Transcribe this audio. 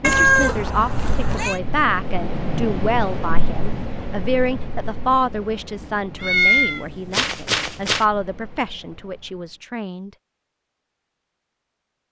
Mr. Smithers offered to take the boy back and do well by him, averring that the father wished his son to remain where he left him and follow the profession to which he was trained.